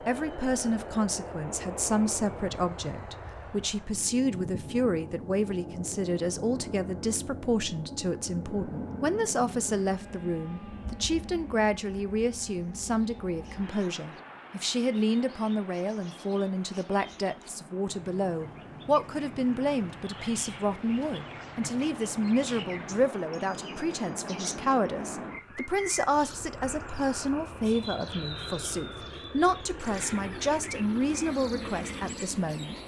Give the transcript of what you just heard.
Every person of consequence had some separate object, which he pursued with a fury that Waverley considered as altogether disproportioned to its importance. When this officer left the room, the chieftain gradually reassumed some degree of composure. If she had leaned upon the rail and fallen into the black depths of water below, what could have been blamed but a piece of rotten wood? And to leave this miserable driveller without a pretence for his cowardice, the prince asks it as a personal favour of me, forsooth, not to press my just and reasonable request at this moment.